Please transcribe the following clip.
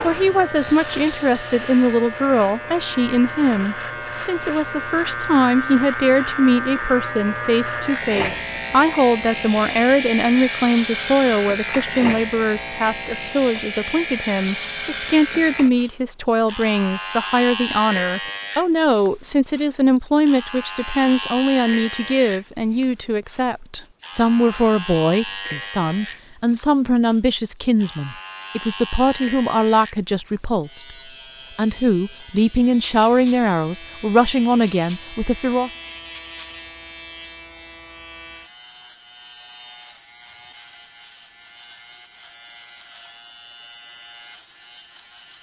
for he was as much interested in the little girl as she in him, since it was the first time he had dared to meet a person face to face. I hold that the more arid and unreclaimed the soil where the Christian laborer's task of tillage is appointed him, the scantier the meed his toil brings, the higher the honor. Oh no, since it is an employment which depends only on me to give, and you to accept. Some were for a boy, his son, and some for an ambitious kinsman. It was the party whom Arlac had just repulsed, and who, leaping and showering their arrows, were rushing on again with a ferocity.